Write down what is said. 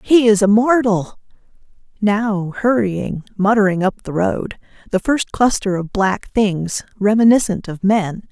He is immortal! Now hurrying, muttering up the road, the first cluster of black things, reminiscent of men,